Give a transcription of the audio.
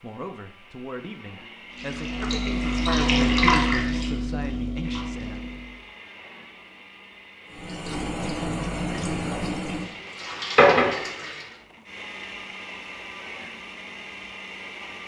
Moreover, toward evening, as if everything conspired to make society anxious enough.